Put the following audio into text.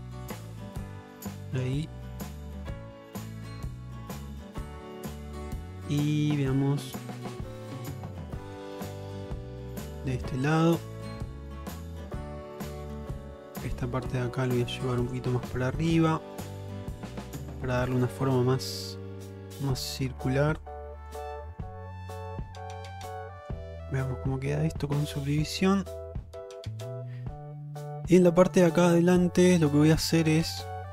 Ahí. Y veamos de este lado. Esta parte de acá lo voy a llevar un poquito más para arriba para darle una forma más circular. Veamos cómo queda esto con subdivisión. Y en la parte de acá adelante lo que voy a hacer es